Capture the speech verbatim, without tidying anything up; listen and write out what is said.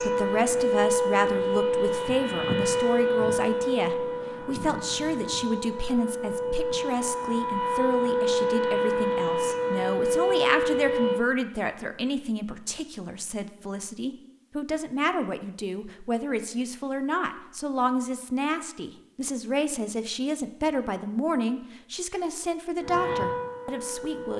but the rest of us rather looked with favor on the Story Girl's idea. We felt sure that she would do penance as picturesquely and thoroughly as she did everything else. "No, it's only after they're converted that they're anything in particular," said Felicity. "But it doesn't matter what you do, whether it's useful or not, so long as it's nasty. Missus Ray says if she isn't better by the morning, she's going to send for the doctor." Head of Sweetwood